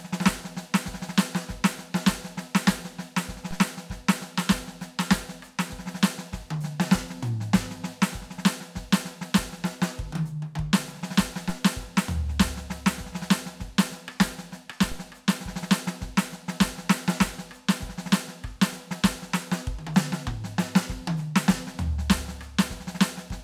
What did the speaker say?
(no speech)